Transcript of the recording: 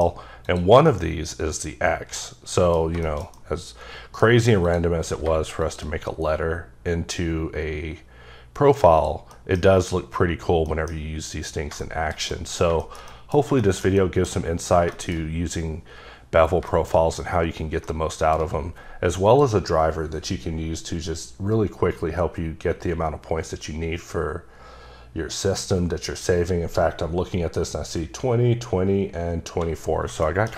And one of these is the X. So, you know, as crazy and random as it was for us to make a letter into a profile, it does look pretty cool whenever you use these things in action. So hopefully this video gives some insight to using bevel profiles and how you can get the most out of them, as well as a driver that you can use to just really quickly help you get the amount of points that you need for your system that you're saving. In fact, I'm looking at this and I see 20, 20, and 24. So I got